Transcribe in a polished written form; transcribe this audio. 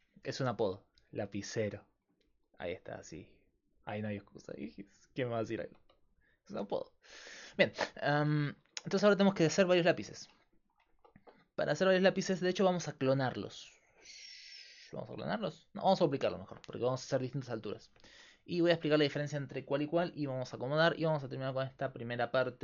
Es un apodo. Lapicero. Ahí está, sí. Ahí no hay excusa. ¿Qué me va a decir ahí? Es un apodo. Bien. Entonces ahora tenemos que hacer varios lápices. Para hacer varios lápices, de hecho, vamos a clonarlos. ¿Vamos a clonarlos? No, vamos a duplicarlos mejor, porque vamos a hacer distintas alturas. Y voy a explicar la diferencia entre cual y cual. Y vamos a acomodar. Y vamos a terminar con esta primera parte.